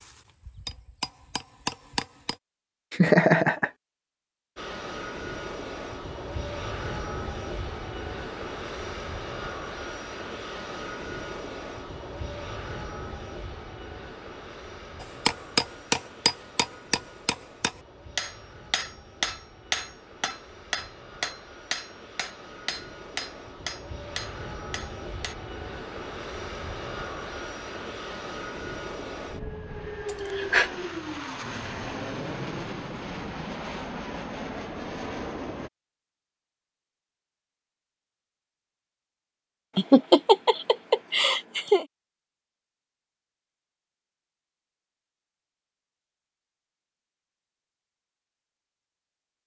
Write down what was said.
(no speech)